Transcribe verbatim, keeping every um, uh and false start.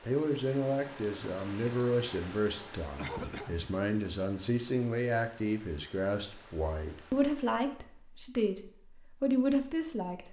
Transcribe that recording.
Taylor's intellect is omnivorous and versatile. His mind is unceasingly active, his grasp wide. You would have liked, she did. What you would have disliked.